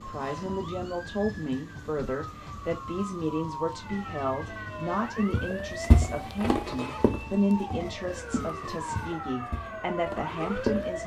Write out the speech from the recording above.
Preisman the General told me, further, that these meetings were to be held not in the interests of Hampton, but in the interests of Tuskegee, and that the Hampton